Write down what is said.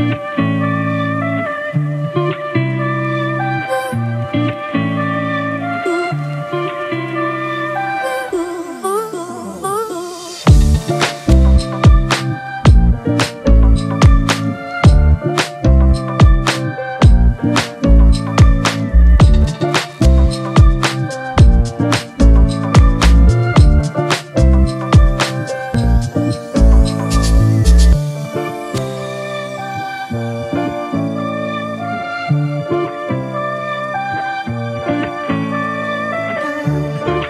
(no speech)